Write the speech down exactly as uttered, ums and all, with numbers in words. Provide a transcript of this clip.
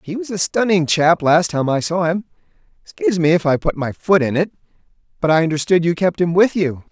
He was a stunning chap last time I saw him. Excuse me if I put my foot in it, but I understood you kept him with you.